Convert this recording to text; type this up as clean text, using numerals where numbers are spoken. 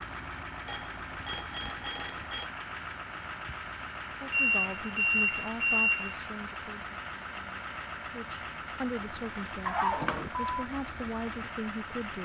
Such resolve, he dismissed all thoughts of his strange acquaintance with Jane, which, under the circumstances, was perhaps the wisest thing he could do.